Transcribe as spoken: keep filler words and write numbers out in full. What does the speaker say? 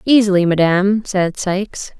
Easily, madame, said Sikes.